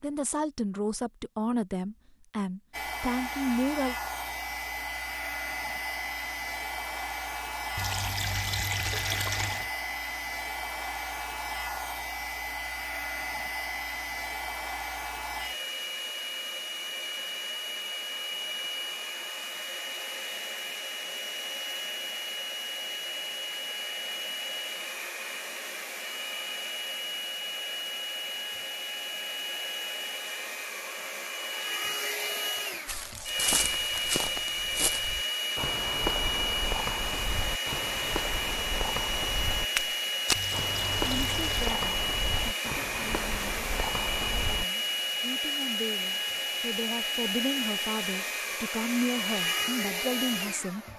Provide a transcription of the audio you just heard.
Then the Sultan rose up to honor them, and, thanking Nur so they have forbidden her father to come near her, and Badruddin Hasan